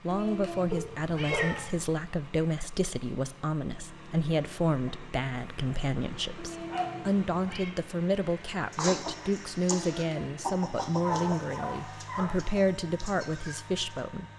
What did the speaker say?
Long before his adolescence, his lack of domesticity was ominous, and he had formed bad companionships. Undaunted, the formidable cat raked Duke's nose again, somewhat more lingeringly, and prepared to depart with his fishbone.